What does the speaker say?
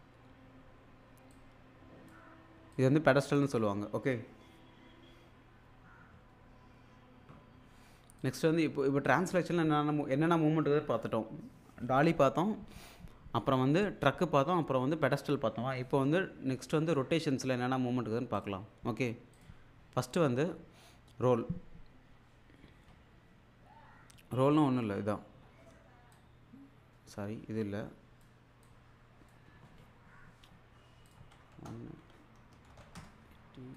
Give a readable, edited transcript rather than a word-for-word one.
இது வந்து பெடஸ்டல்னு சொல்லுவாங்க. ஓகே, நெக்ஸ்ட் வந்து இப்போ டிரான்ஸ்லேஷனில் என்னென்ன மூவ்மெண்ட் பார்த்துட்டோம். டாலி பார்த்தோம், அப்புறம் வந்து ட்ரக்கு பார்த்தோம், அப்புறம் வந்து பெடஸ்டல் பார்த்தோம். இப்போ வந்து நெக்ஸ்ட் வந்து ரொட்டேஷன்ஸில் என்னென்ன மூவ்மெண்ட் இருக்குதுன்னு பார்க்கலாம். ஓகே, ஃபஸ்ட்டு வந்து ரோல்னு ஒன்றும் இல்லை, இதுதான், சாரி இது இல்லை,